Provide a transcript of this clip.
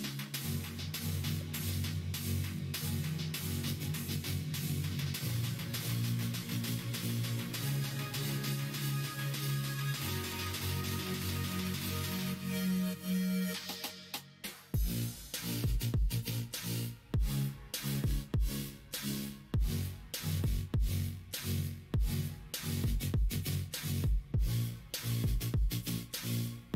(no speech)